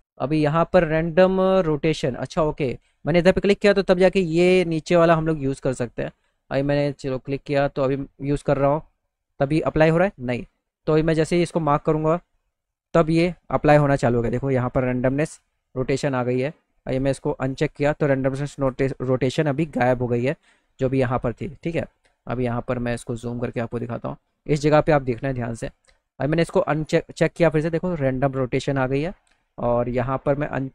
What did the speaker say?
अभी यहाँ पर रैंडम रोटेशन, अच्छा ओके, मैंने इधर पे क्लिक किया तो तब जाके ये नीचे वाला हम लोग यूज़ कर सकते हैं। अभी मैंने चलो क्लिक किया तो अभी यूज़ कर रहा हूँ, तभी अप्लाई हो रहा है नहीं। तो अभी मैं जैसे ही इसको मार्क करूँगा तब ये अप्लाई होना चालू हो गया। देखो यहाँ पर रैंडमनेस रोटेशन आ गई है। अभी मैं इसको अनचेक किया तो रैंडमनेस रोटेशन अभी गायब हो गई है जो भी यहाँ पर थी, ठीक है। अभी यहाँ पर मैं इसको जूम करके आपको दिखाता हूँ, इस जगह पे आप देखना है ध्यान से। अभी मैंने इसको चेक किया फिर से, देखो रैंडम रोटेशन आ गई है। और यहाँ पर मैं